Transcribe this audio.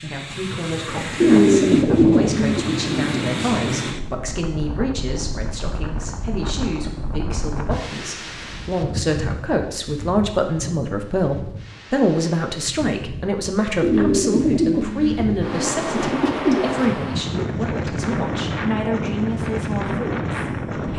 About 3/4 cropped pants, a waistcoat reaching down to their thighs, buckskin knee breeches, red stockings, heavy shoes with big silver buttons, long surtout coats with large buttons and mother of pearl. Bell was about to strike, and it was a matter of absolute and preeminent necessity that everybody should look well at his watch. Neither geniuses nor fools.